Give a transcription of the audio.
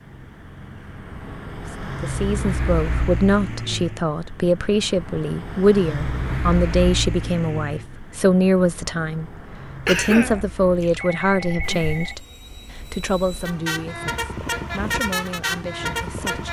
The season's growth would not, she thought, be appreciably woodier on the day she became a wife. So near was the time. The tints of the foliage would hardly have changed to troublesome dubiousness. Matrimonial ambition is such